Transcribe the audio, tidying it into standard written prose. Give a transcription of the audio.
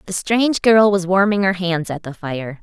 The strange girl was warming her hands at the fire.